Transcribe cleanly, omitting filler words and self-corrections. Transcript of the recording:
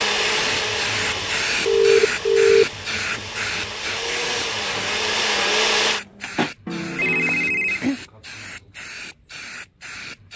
(no speech)